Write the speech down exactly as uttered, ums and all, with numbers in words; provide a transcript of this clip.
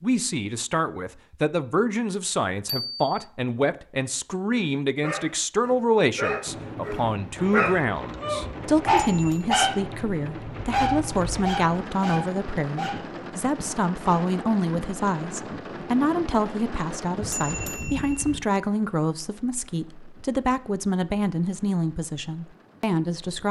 We see, to start with, that the virgins of science have fought and wept and screamed against external relations upon two grounds. Still continuing his fleet career, the Headless Horseman galloped on over the prairie, Zeb Stump following only with his eyes, and not until he had passed out of sight, behind some straggling groves of mesquite, did the backwoodsman abandon his kneeling position, and, as described,